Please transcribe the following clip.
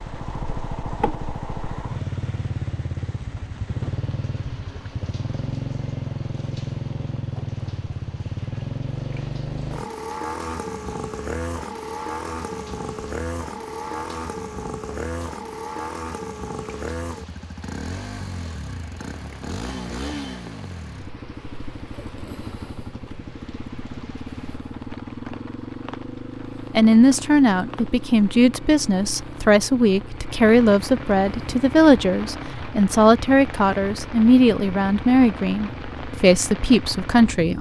And in this turnout it became Jude's business, thrice a week, to carry loaves of bread to the villagers in solitary cotters immediately round Marygreen, face the peeps of country